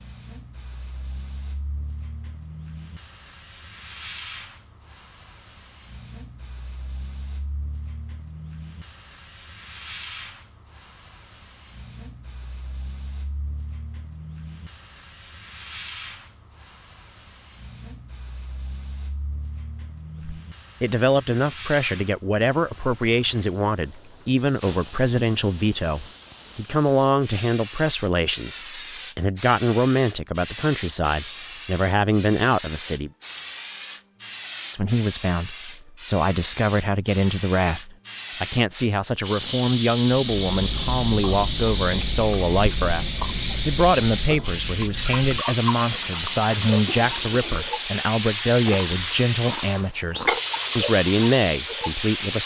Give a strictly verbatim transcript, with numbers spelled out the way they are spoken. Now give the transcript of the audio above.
It developed enough pressure to get whatever appropriations it wanted, even over presidential veto. He'd come along to handle press relations, and had gotten romantic about the countryside, never having been out of a city. When he was found, so I discovered how to get into the raft. I can't see how such a reformed young noblewoman calmly walked over and stole a life raft. They brought him the papers where he was painted as a monster beside whom Jack the Ripper and Albert Delier were gentle amateurs. He was ready in May, complete with a